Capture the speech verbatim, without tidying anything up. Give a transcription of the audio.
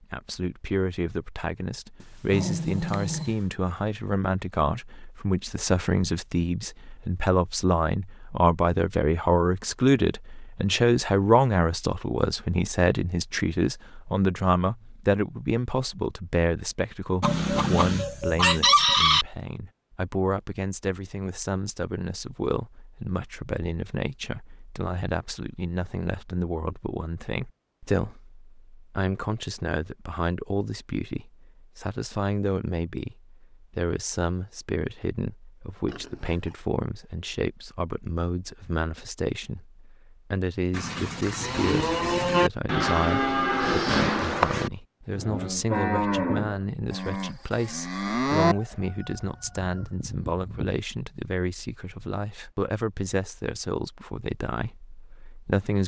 absolute purity of the protagonist, raises the entire scheme to a height of romantic art from which the sufferings of Thebes and Pelops' line are by their very horror excluded, and shows how wrong Aristotle was when he said in his treatise on the drama that it would be impossible to bear the spectacle of one blameless in pain. I bore up against everything with some stubbornness of will and much rebellion of nature, till I had absolutely nothing left in the world but one thing. Still, I am conscious now that behind all this beauty, satisfying though it may be, there is some spirit hidden, of which the painted forms and shapes are but modes of manifestation, and it is with this spirit that I desire to in harmony. There is not a single wretched man in this wretched place along with me who does not stand in symbolic relation to the very secret of life, will ever possess their souls before they die. Nothing is